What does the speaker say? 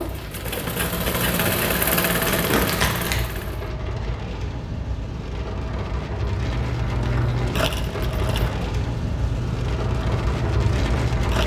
(no speech)